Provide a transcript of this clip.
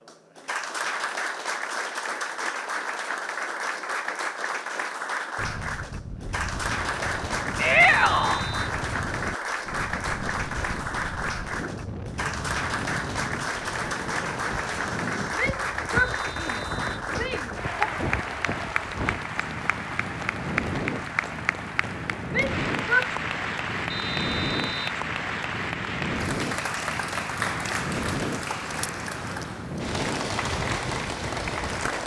(no speech)